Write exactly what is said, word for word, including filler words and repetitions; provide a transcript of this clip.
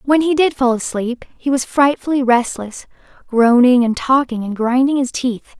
When he did fall asleep, he was frightfully restless, groaning and talking and grinding his teeth.